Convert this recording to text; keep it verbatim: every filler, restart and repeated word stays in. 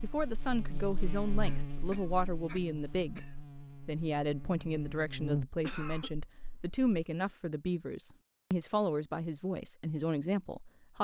Before the sun could go his own length, the little water will be in the big." Then he added, pointing in the direction of the place he mentioned, "The two make enough for the beavers." His followers by his voice and his own example,